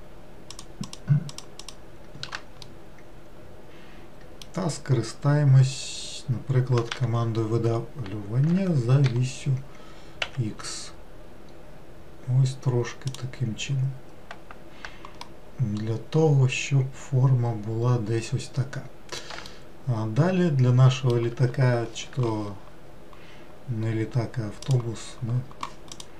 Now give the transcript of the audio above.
Та скористаємось, наприклад, командою видавлювання за вісю X. Ось трошки таким чином. Для того, щоб форма була десь ось така. А далі для нашого літака, чи то не літак, а автобус,